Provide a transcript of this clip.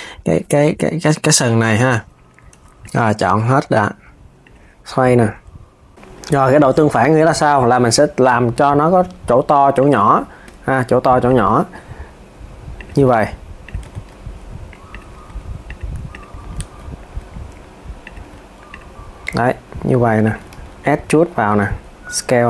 cái sừng này ha. Rồi chọn hết đã, xoay nè. Rồi cái độ tương phản nghĩa là sao? Là mình sẽ làm cho nó có chỗ to chỗ nhỏ ha, chỗ to chỗ nhỏ như vậy. Đấy, như vậy nè. Add chút vào nè, scale